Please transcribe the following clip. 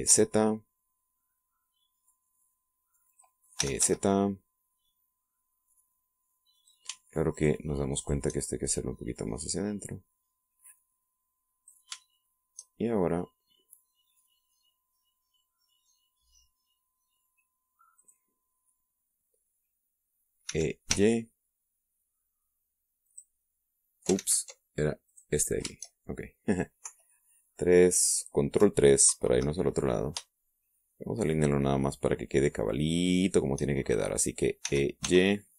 Z, Z. Claro que nos damos cuenta que este hay que hacerlo un poquito más hacia adentro. Y ahora Y. Ups, era este de aquí. Ok. 3, control 3 para irnos al otro lado. Vamos a alinearlo nada más para que quede cabalito como tiene que quedar. Así que Y.